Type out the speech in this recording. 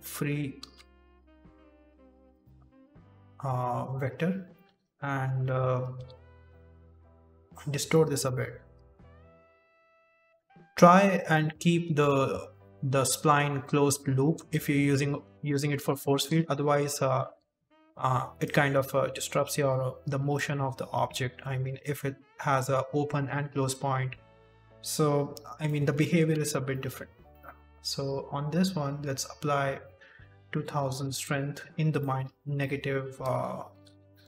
free vector and distort this a bit. Try and keep the spline closed loop if you're using it for force field. Otherwise it kind of disrupts the motion of the object. I mean, if it has a open and close point, so I mean the behavior is a bit different. So on this one, let's apply 2000 strength in the negative